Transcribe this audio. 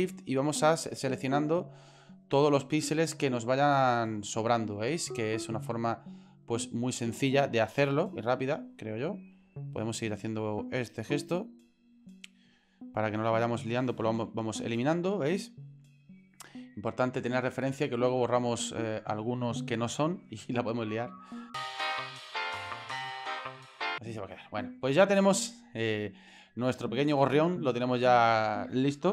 Shift y vamos a seleccionando todos los píxeles que nos vayan sobrando. ¿Veis? Que es una forma pues muy sencilla de hacerlo y rápida, creo yo. Podemos seguir haciendo este gesto para que no la vayamos liando, pues lo vamos eliminando, ¿veis? Importante tener referencia que luego borramos algunos que no son y la podemos liar. Así se va a quedar. Bueno, pues ya tenemos nuestro pequeño gorrión, lo tenemos ya listo.